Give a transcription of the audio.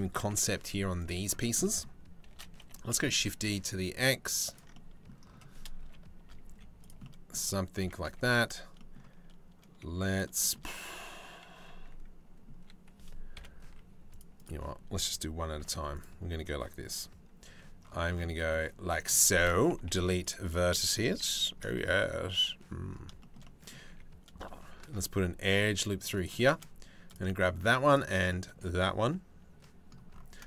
concept here on these pieces. Let's go Shift D to the X. Something like that. Let's, you know what, let's just do one at a time. I'm going to go like this. I'm going to go like so. Delete vertices. Oh yes. Let's put an edge loop through here. I'm going to grab that one and that one.